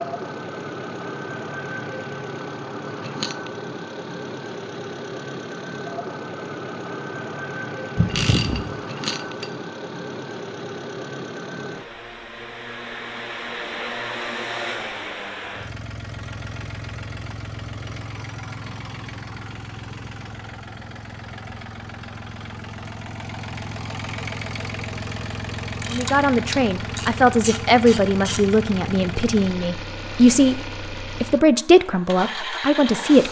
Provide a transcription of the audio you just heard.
When we got on the train, I felt as if everybody must be looking at me and pitying me. You see, if the bridge did crumple up, I'd want to see it